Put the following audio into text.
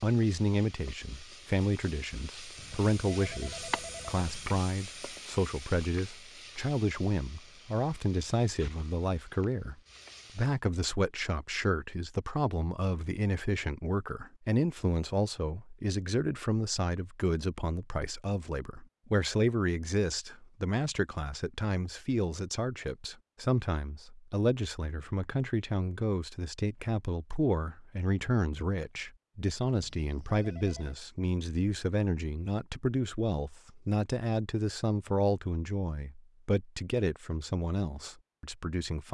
unreasoning imitation, family traditions, parental wishes, class pride, social prejudice, childish whim are often decisive of the life career. Back of the sweatshop shirt is the problem of the inefficient worker, and influence also is exerted from the side of goods upon the price of labor. Where slavery exists, the master class at times feels its hardships. Sometimes, a legislator from a country town goes to the state capital poor and returns rich. Dishonesty in private business means the use of energy not to produce wealth, not to add to the sum for all to enjoy, but to get it from someone else. It's producing